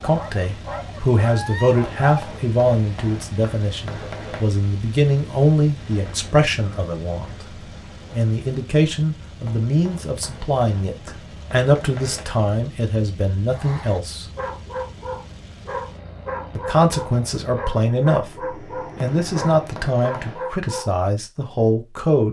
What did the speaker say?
Comte, who has devoted half a volume to its definition, was in the beginning only the expression of a want, and the indication of the means of supplying it, and up to this time it has been nothing else. The consequences are plain enough, and this is not the time to criticize the whole code